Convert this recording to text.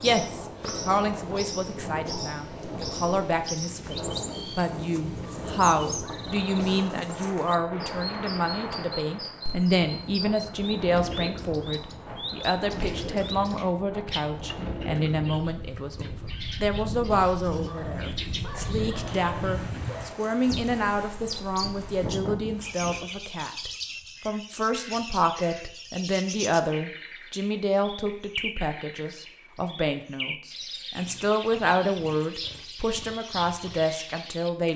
Yes, Carling's voice was excited now, the color back in his face. But you, how? Do you mean that you are returning the money to the bank? And then, even as Jimmy Dale sprang forward, the other pitched headlong over the couch, and in a moment it was over. There was the Wowzer over there, sleek, dapper, squirming in and out of the throng with the agility and stealth of a cat. From first one pocket and then the other, Jimmy Dale took the 2 packages of banknotes, and still without a word, pushed them across the desk until they